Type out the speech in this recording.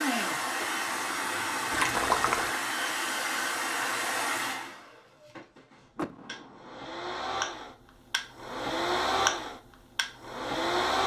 (no speech)